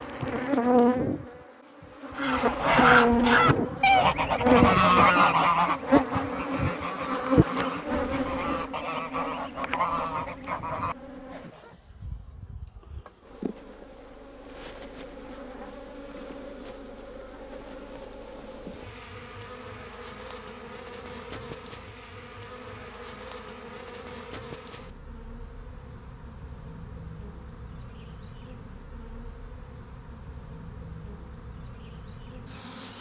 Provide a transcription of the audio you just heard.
(no speech)